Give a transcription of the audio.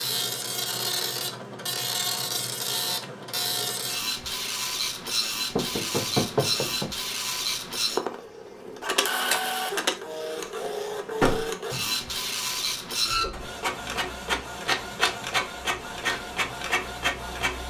(no speech)